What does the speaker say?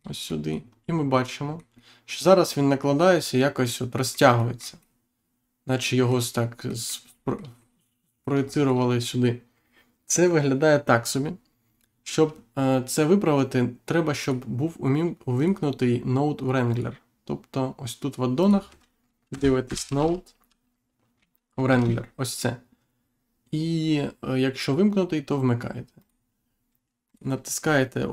ось сюди. І ми бачимо, що зараз він накладається, якось от розтягується. Наче його так спроєцирували сюди. Це виглядає так собі. Щоб це виправити, треба, щоб був увімкнутий Node Wrangler. Тобто ось тут в аддонах дивитесь Node Wrangler. Ось це. І якщо вимкнутий, то вмикаєте. Натискаєте